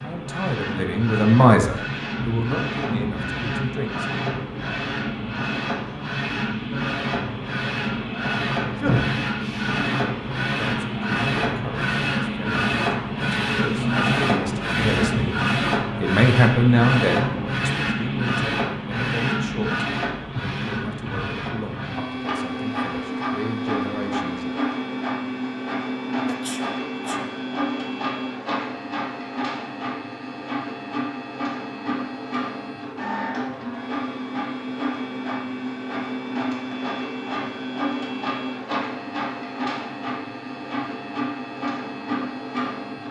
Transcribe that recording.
I am tired of living with a miser who will not give me enough to eat and drink. It may happen now and then, especially in winter, when the days are short, and you don't have to work a little longer to get something finished. Generations.